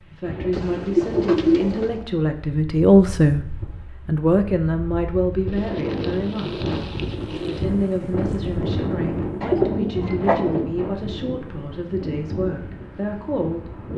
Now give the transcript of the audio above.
Factories might be centered in intellectual activity also, and work in them might well be varied very much. The tending of the necessary machinery might to each individual be but a short part of the day's work. They are called